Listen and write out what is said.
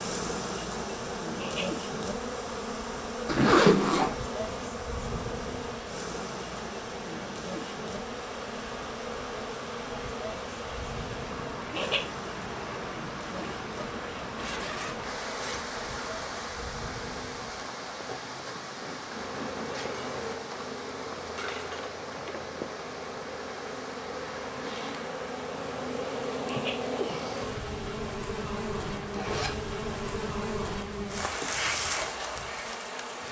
(no speech)